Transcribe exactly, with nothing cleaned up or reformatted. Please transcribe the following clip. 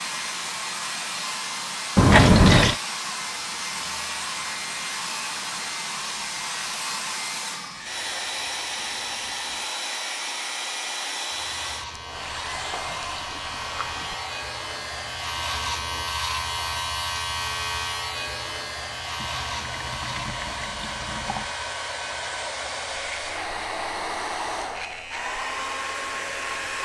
(no speech)